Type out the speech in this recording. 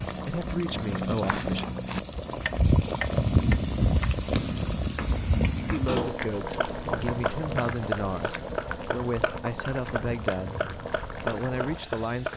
It hath reached me, O Archbishop. Loads of goods, and gave me 10,000 dinars, wherewith I set out for Baghdad. But when I reached the lion's